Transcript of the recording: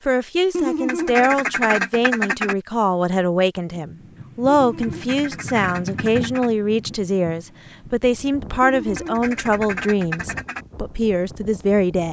For a few seconds Darryl tried vainly to recall what had awakened him. Low, confused sounds occasionally reached his ears, but they seemed part of his own troubled dreams. But Piers, to this very day,